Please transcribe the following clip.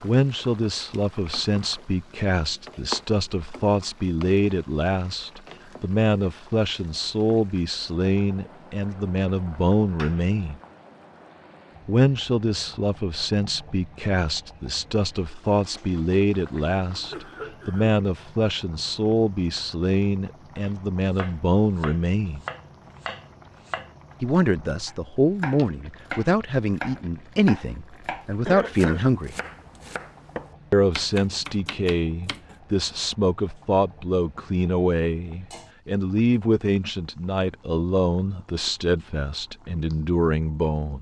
When shall this slough of sense be cast, this dust of thoughts be laid at last, the man of flesh and soul be slain, and the man of bone remain? When shall this slough of sense be cast, this dust of thoughts be laid at last, the man of flesh and soul be slain, and the man of bone remain? He wandered thus the whole morning without having eaten anything and without feeling hungry. Air of sense decay, this smoke of thought blow clean away, and leave with ancient night alone the steadfast and enduring bone.